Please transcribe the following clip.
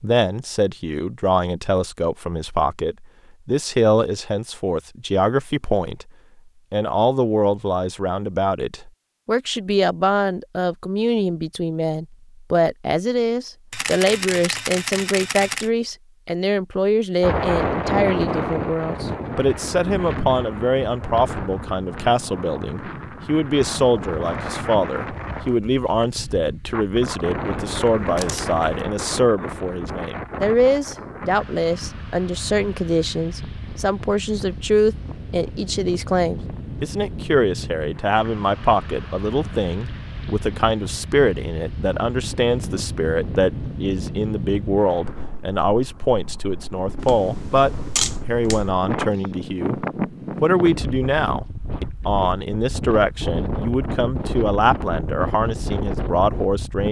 "Then," said Hugh, drawing a telescope from his pocket, "this hill is henceforth Geography Point, and all the world lies round about it." Work should be a bond of communion between men, but as it is, the laborers in some great factories and their employers live in entirely different worlds. But it set him upon a very unprofitable kind of castle building. He would be a soldier like his father. He would leave Arnstead to revisit it with the sword by his side and a Sir before his name. There is, doubtless, under certain conditions, some portions of truth in each of these claims. Isn't it curious, Harry, to have in my pocket a little thing with a kind of spirit in it that understands the spirit that is in the big world and always points to its North Pole? But, Harry went on, turning to Hugh, what are we to do now? On in this direction, you would come to a Laplander harnessing his broad-horsed